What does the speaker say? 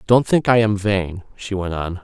Don't think I am vain, she went on.